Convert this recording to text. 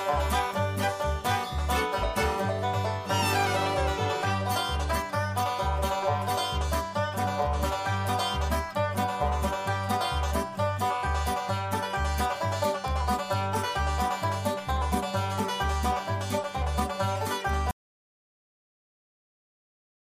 (no speech)